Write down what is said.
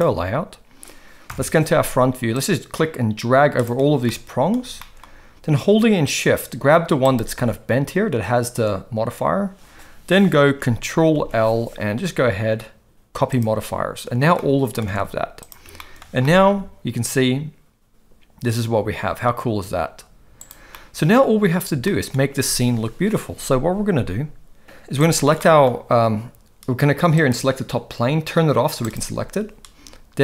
show layout. Let's go into our front view. Let's just click and drag over all of these prongs. Then holding in Shift, grab the one that's kind of bent here that has the modifier. Then go Control L and just go ahead, copy modifiers. And now all of them have that. And now you can see this is what we have. How cool is that? So now all we have to do is make this scene look beautiful. So what we're gonna do is we're gonna select our, we're gonna come here and select the top plane, turn it off so we can select it.